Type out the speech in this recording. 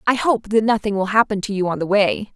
I hope that nothing will happen to you on the way.